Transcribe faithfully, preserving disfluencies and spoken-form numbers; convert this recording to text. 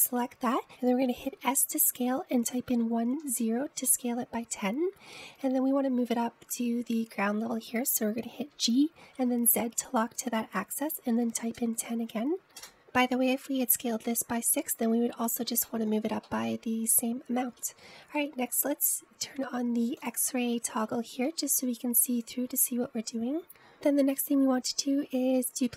select that, and then we're going to hit S to scale and type in one zero to scale it by ten. And then we want to move it up to the ground level here, so we're going to hit G and then Z to lock to that axis, and then type in ten again. By the way, if we had scaled this by six, then we would also just want to move it up by the same amount. Alright, next let's turn on the X-ray toggle here just so we can see through to see what we're doing. Then the next thing we want to do is duplicate